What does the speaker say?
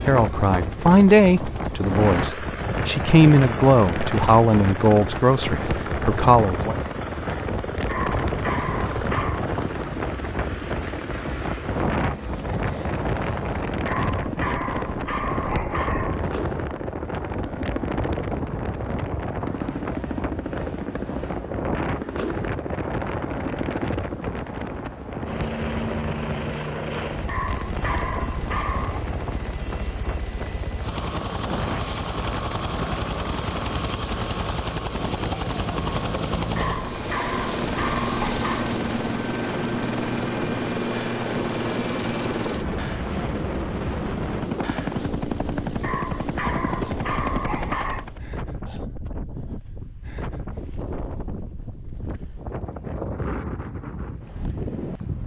Carol cried, "Fine day," to the boys. She came in a glow to Howland and Gould's grocery, her collar white.